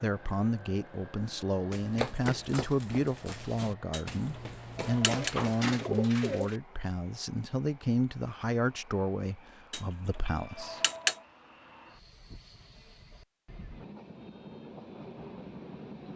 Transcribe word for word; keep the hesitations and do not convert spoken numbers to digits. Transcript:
Thereupon the gate opened slowly, and they passed into a beautiful flower garden, and walked along the green bordered paths until they came to the high arched doorway of the palace.